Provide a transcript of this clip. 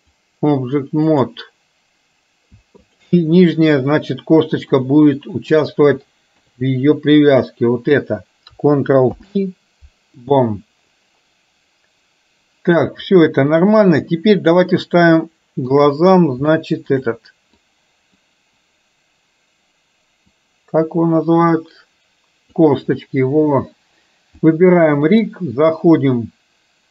Object Mode. И нижняя, значит, косточка будет участвовать в ее привязке. Вот это. Ctrl-P. Бом. Так, все это нормально. Теперь давайте вставим глазам, значит, этот. Как его называют? Косточки его. Выбираем риг, заходим